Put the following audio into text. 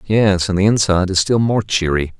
Yes, and the inside is still more cheery.